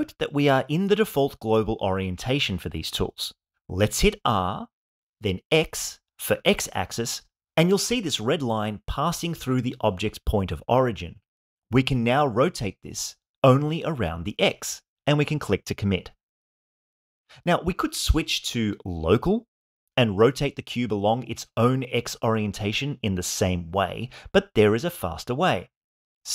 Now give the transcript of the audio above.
Note that we are in the default global orientation for these tools. Let's hit R, then X for X-axis, and you'll see this red line passing through the object's point of origin. We can now rotate this only around the X, and we can click to commit. Now, we could switch to local and rotate the cube along its own X orientation in the same way, but there is a faster way.